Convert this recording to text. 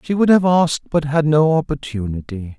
She would have asked but had no opportunity.